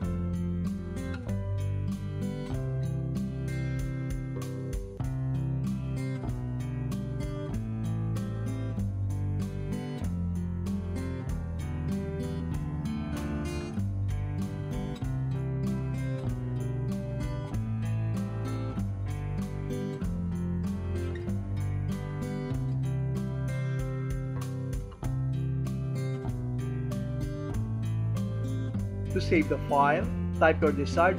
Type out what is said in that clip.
To save the file, type your desired